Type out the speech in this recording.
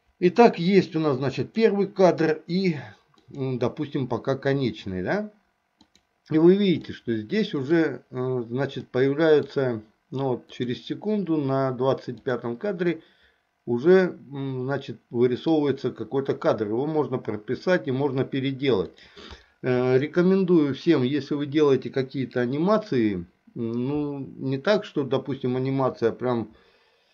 Итак, есть у нас, значит, первый кадр и, допустим, пока конечный, да? И вы видите, что здесь уже, значит, появляются, ну, вот через секунду на 25-м кадре уже, значит, вырисовывается какой-то кадр. Его можно прописать и можно переделать. Рекомендую всем, если вы делаете какие-то анимации, ну, не так, что, допустим, анимация прям